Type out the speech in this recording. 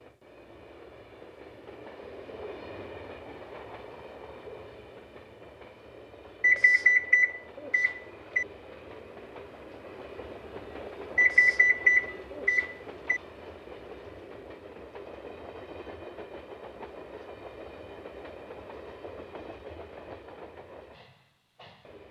(no speech)